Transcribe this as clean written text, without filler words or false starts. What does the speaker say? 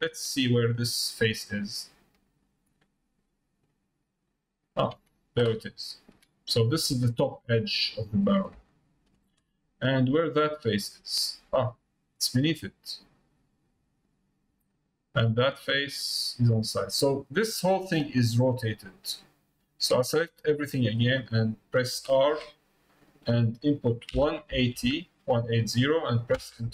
Let's see where this face is. Oh, there it is. So this is the top edge of the barrel. And where that face is? Ah, it's beneath it. And that face is on the side. So this whole thing is rotated. So I'll select everything again and press R and input 180, and press Enter.